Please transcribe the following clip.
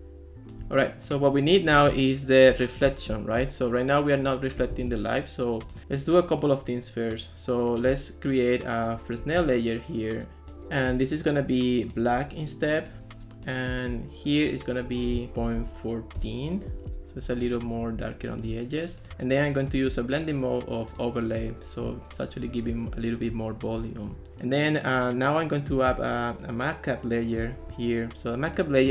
All right, so what we need now is the reflection, right? So right now we are not reflecting the light, so let's do a couple of things first. So let's create a Fresnel layer here, and this is gonna be black instead, and here is gonna be 0.14, so it's a little more darker on the edges. And then I'm going to use a blending mode of overlay, so it's actually giving a little bit more volume. And then now I'm going to add a matcap layer here. So the matcap layer